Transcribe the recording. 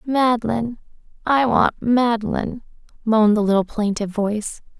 "Madeline, I want Madeline," moaned the little plaintive voice.